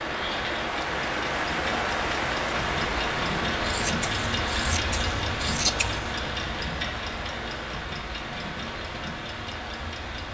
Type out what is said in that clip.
(no speech)